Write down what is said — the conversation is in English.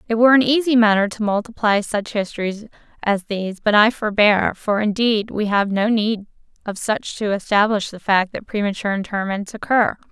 It were an easy matter to multiply such histories as these, but I forbear, for indeed we have no need of such to establish the fact that premature interments occur.